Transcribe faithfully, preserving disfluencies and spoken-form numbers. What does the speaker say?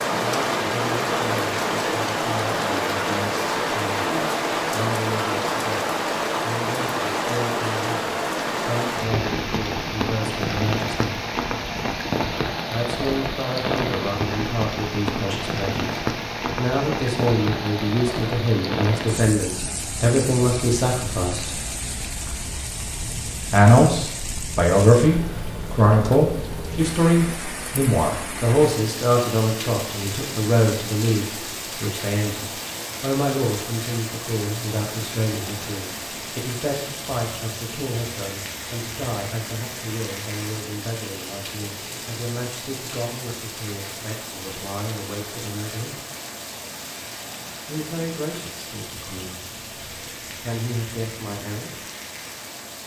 Now that this ornament will be useful to him and his descendants, everything must be sacrificed. Annals, biography, chronicle, history, memoir. The horses started on a trot and took the road to the mead, which they entered. Oh, my lord, continued the fool without restraining his fear, it is better to fight as the king has done, than to die as perhaps he will when he will be begging like you. Has your majesty forgotten what the king expects and was lying and await for the murder? He is very gracious, said the queen. Can he have guessed my errand?